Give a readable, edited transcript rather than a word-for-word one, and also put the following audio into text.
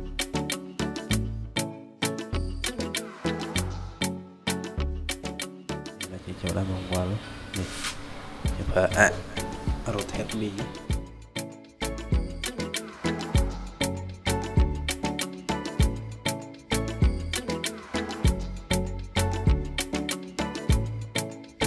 Coba mengwal nih, coba rotate B.